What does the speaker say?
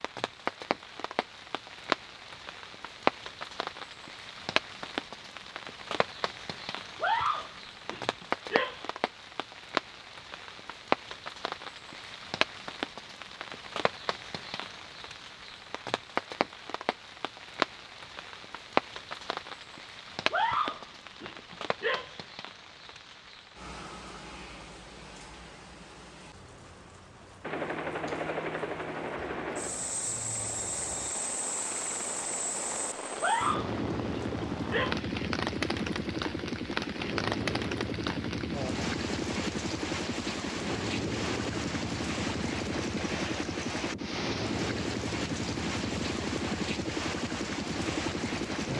(no speech)